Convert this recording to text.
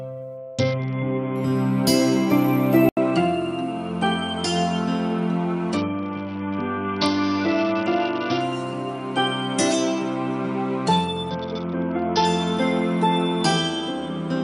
(no speech)